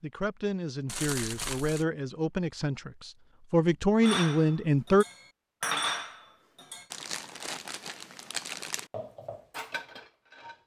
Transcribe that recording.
The Crepton is inferiors, or rather as open eccentrics. For Victorian England in